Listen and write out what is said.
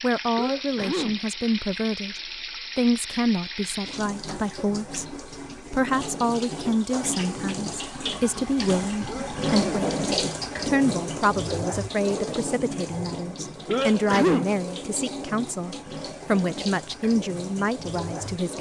where all relation has been perverted, things cannot be set right by force. Perhaps all we can do sometimes is to be willing and wait. Turnbull probably was afraid of precipitating matters and driving Mary to seek counsel, from which much injury might arise to his